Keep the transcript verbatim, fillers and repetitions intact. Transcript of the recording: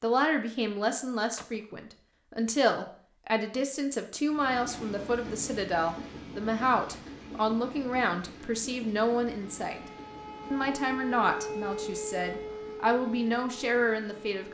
The latter became less and less frequent, until, at a distance of two miles from the foot of the citadel, the Mahout, on looking round, perceived no one in sight. "In my time or not," Malchus said, "I will be no sharer in the fate of